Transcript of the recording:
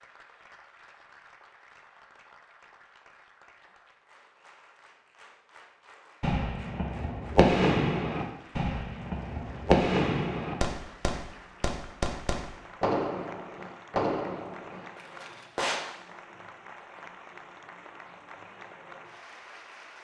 (no speech)